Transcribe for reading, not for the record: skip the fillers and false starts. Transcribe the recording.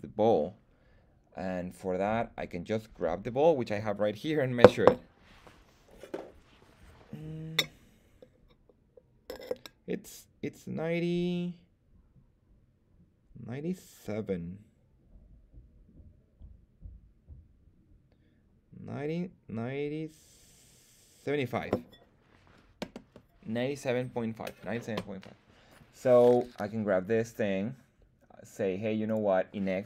the ball. And for that, I can just grab the ball, which I have right here, and measure it. It's 97. $90, 75. 97.5. So I can grab this thing, say, hey, you know what, in X,